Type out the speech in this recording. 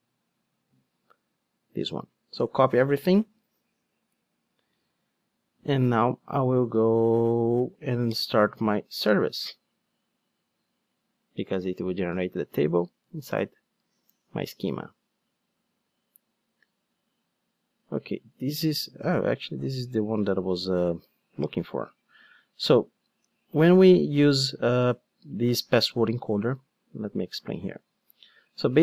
this one. So copy everything, and now I will go and start my service, because it will generate the table inside my schema. Okay, this is actually this is the one that I was looking for. So when we use this password encoder, let me explain here. So